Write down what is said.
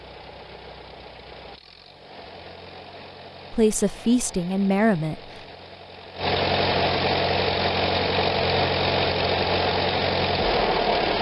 place of feasting and merriment.